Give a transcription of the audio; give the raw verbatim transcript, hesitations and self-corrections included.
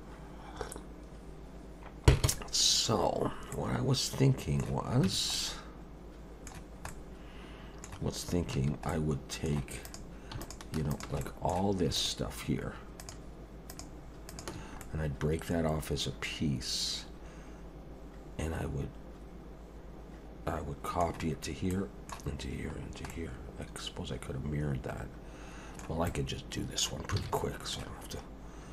So what I was thinking was, was thinking I would take, you know, like all this stuff here, and I'd break that off as a piece, and I would, I would copy it to here, and to here, and to here. I suppose I could have mirrored that. Well, I could just do this one pretty quick, so I don't have to